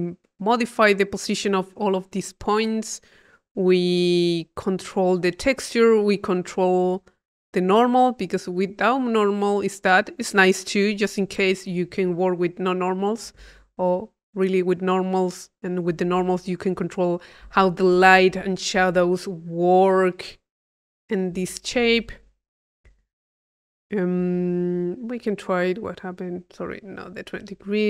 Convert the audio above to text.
modify the position of all of these points. We control the texture, we control the normal, because without normal it's nice too, just in case you can work with non-normals, or really with normals, and with the normals you can control how the light and shadows work in this shape. We can try it. What happened? Sorry, no, the 20 degrees.